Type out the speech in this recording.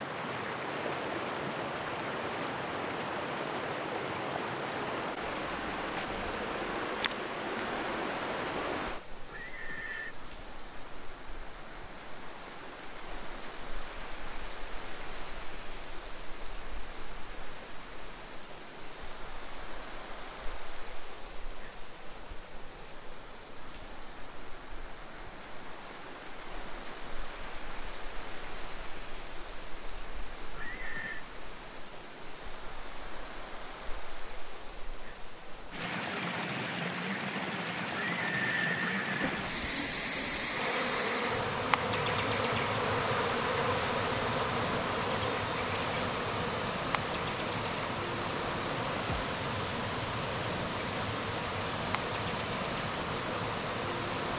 (no speech)